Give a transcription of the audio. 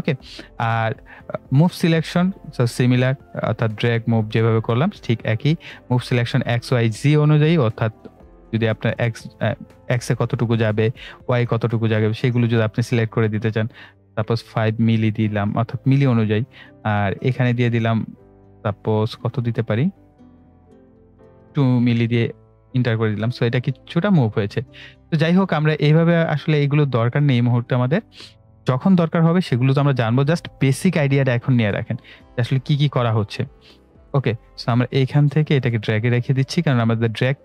ওকে আর move selection similar অর্থাৎ drag move যেভাবে করলাম ঠিক একই মুভ সিলেকশন XYZ অনুযায়ী অর্থাৎ যদি আপনার x এ কতটুকু যাবে y কতটুকু যাবে সেগুলো যদি আপনি সিলেক্ট করে দিতে চান সাপোজ 5 মিলি দিলাম অর্থাৎ মিলি অনুযায়ী আর এখানে দিয়ে দিলাম সাপোজ কত দিতে পারি 2 মিলি দিয়ে এন্টার করে দিলাম সো এটা কিছুটা মুভ হয়েছে তো যাই হোক আমরা এইভাবে আসলে এগুলো দরকার নেই এই মুহূর্তে আমাদের যখন দরকার হবে সেগুলো তো আমরা জানবো জাস্ট বেসিক আইডিয়াটা এখন নিয়ে রাখেন আসলে কি কি করা হচ্ছে ওকে সো আমরা এইখান থেকে এটাকে ড্র্যাগে রেখে দিচ্ছি কারণ আমাদের ড্র্যাগ